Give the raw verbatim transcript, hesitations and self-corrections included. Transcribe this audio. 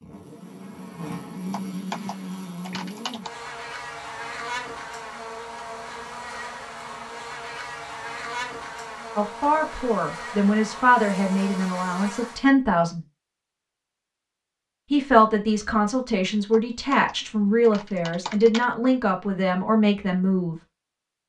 Are far poorer than when his father had made him an allowance of ten thousand. He felt that these consultations were detached from real affairs and did not link up with them or make them move.